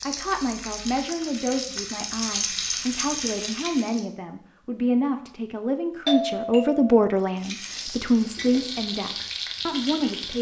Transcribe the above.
I caught myself measuring the doses with my eye and calculating how many of them would be enough to take a living creature over the borderland between sleep and death. Not one of its